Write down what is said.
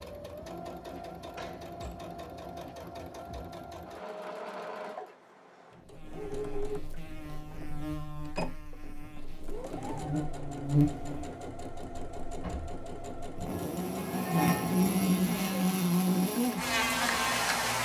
(no speech)